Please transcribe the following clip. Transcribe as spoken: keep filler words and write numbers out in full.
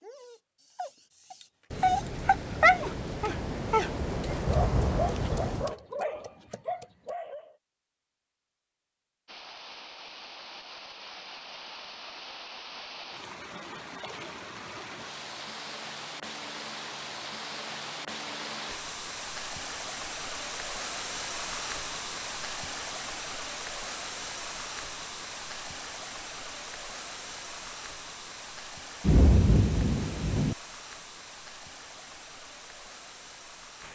(no speech)